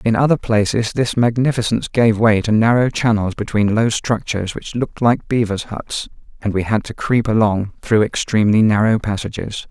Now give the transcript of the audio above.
In other places this magnificence gave way to narrow channels between low structures which looked like beavers' huts, and we had to creep along through extremely narrow passages.